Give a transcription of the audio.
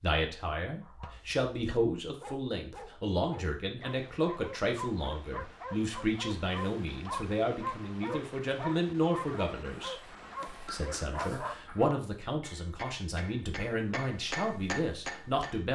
Thy attire shall be hose of full length, a long jerkin, and a cloak a trifle longer. Loose breeches by no means, for they are becoming neither for gentlemen nor for governors. Said Sancho, one of the counsels and cautions I mean to bear in mind shall be this, not to